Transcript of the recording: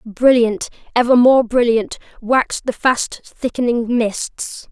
Brilliant, ever more brilliant, waxed the fast-thickening mists.